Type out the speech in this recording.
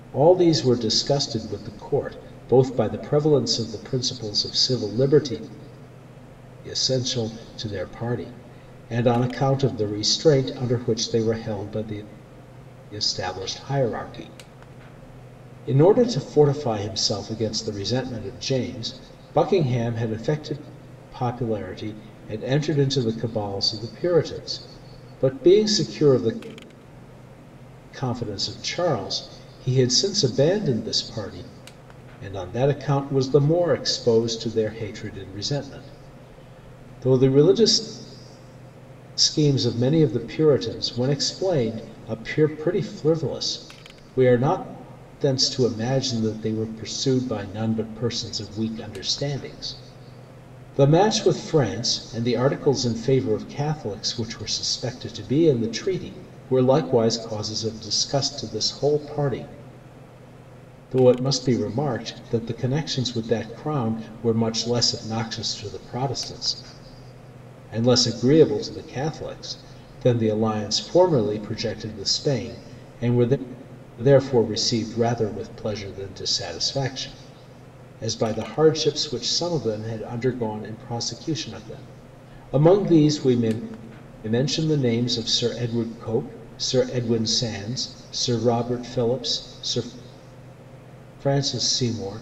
All these were disgusted with the court, both by the prevalence of the principles of civil liberty essential to their party, and on account of the restraint under which they were held by the established hierarchy. In order to fortify himself against the resentment of James, Buckingham had affected popularity and entered into the cabals of the Puritans. But being secure of the confidence of Charles, he had since abandoned this party, and on that account was the more exposed to their hatred and resentment. Though the religious schemes of many of the Puritans, when explained, appear pretty frivolous, we are not thence to imagine that they were pursued by none but persons of weak understandings. The match with France, and the articles in favor of Catholics which were suspected to be in the treaty, were likewise causes of disgust to this whole party, though it must be remarked that the connections with that crown were much less obnoxious to the Protestants, and less agreeable to the Catholics, than the alliance formerly projected with Spain, and were therefore received rather with pleasure than dissatisfaction, as by the hardships which some of them had undergone in prosecution of them. Among these we may mention the names of Sir Edward Coke, Sir Edwin Sandys, Sir Robert Phillips, Sir Francis Seymour,